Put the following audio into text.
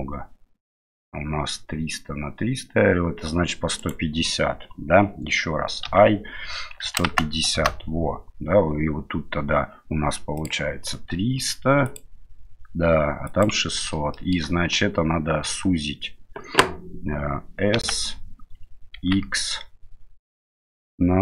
У нас 300 на 300 arrow, это значит по 150, да, еще раз, I 150, во, да, и вот тут тогда у нас получается 300, да, а там 600, и значит это надо сузить S, X на